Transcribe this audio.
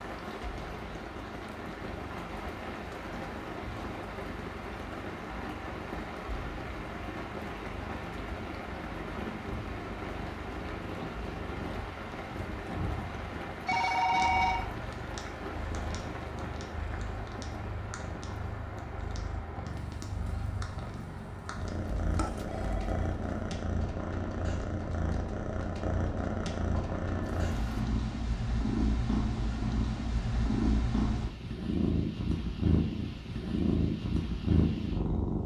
(no speech)